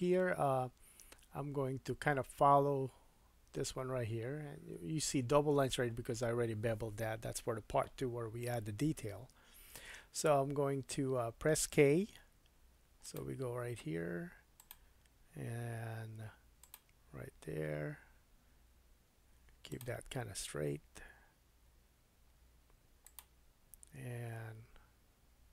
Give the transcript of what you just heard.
here I'm going to kind of follow this one right here, and you see double lines right because I already beveled that. That's for the part 2 where we add the detail. So I'm going to press K, so we go right here and right there. Keep that kind of straight, and